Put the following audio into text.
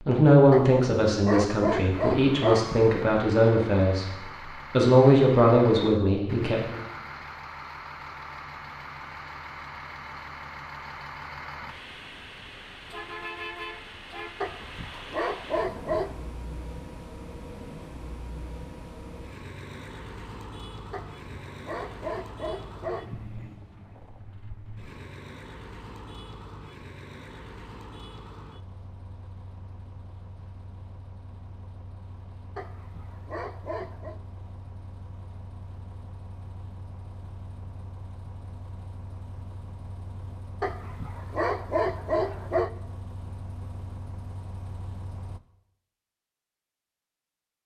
And no one thinks of us in this country, for each must think about his own affairs. As long as your brother was with me, he kept...